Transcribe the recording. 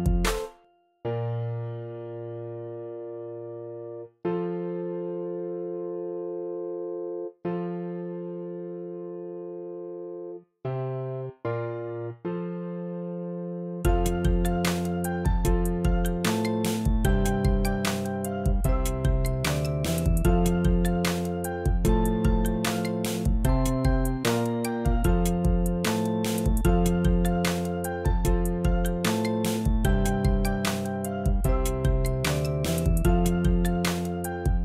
(no speech)